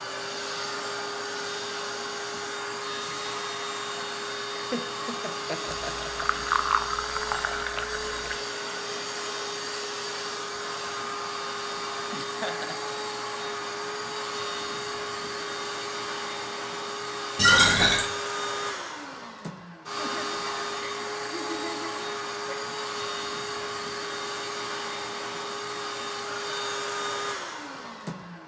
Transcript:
(no speech)